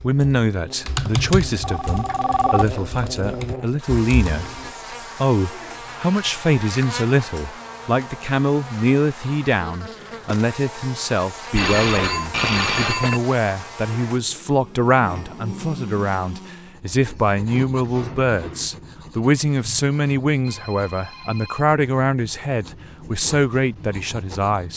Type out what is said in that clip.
Women know that the choicest of them, a little fatter, a little leaner. Oh, how much fate is in so little! Like the camel kneeleth he down, and letteth himself be well laden. He became aware that he was flocked around and fluttered around, as if by innumerable birds. The whizzing of so many wings, however, and the crowding around his head, was so great that he shut his eyes.